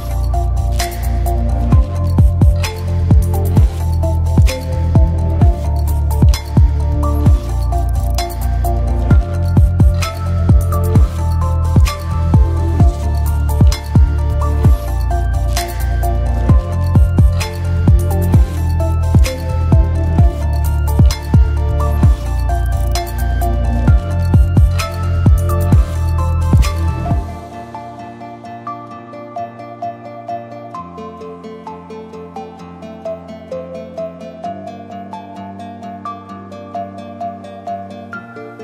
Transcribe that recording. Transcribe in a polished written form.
(no speech)